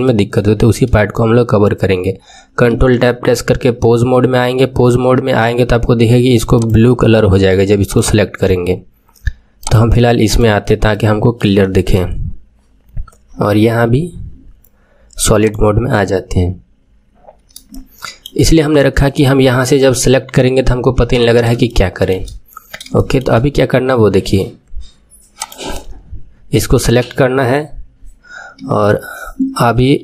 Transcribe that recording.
में दिक्कत होती है उसी पार्ट को हम लोग कवर करेंगे। कंट्रोल टैब प्रेस करके पोज मोड में आएंगे। पोज मोड में आएंगे तो आपको दिखेगी इसको ब्लू कलर हो जाएगा जब इसको सिलेक्ट करेंगे। तो हम फिलहाल इसमें आते ताकि हमको क्लियर दिखे और यहाँ भी सॉलिड मोड में आ जाते हैं। इसलिए हमने रखा कि हम यहाँ से जब सेलेक्ट करेंगे तो हमको पता नहीं लग रहा है कि क्या करें। ओके, तो अभी क्या करना वो देखिए, इसको सेलेक्ट करना है और अभी